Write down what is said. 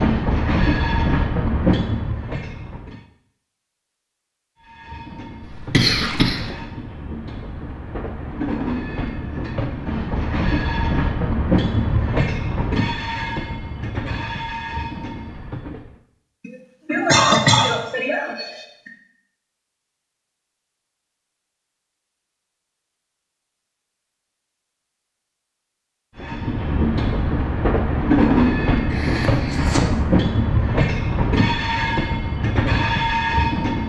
(no speech)